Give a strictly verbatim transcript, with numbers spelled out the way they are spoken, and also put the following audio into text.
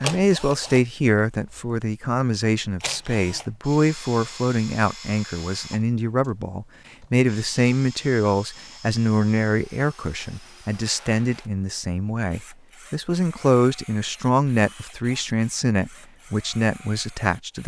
I may as well state here that for the economization of space, the buoy for floating out anchor was an India rubber ball made of the same materials as an ordinary air cushion and distended in the same way. This was enclosed in a strong net of three-strand sinnet, which net was attached to the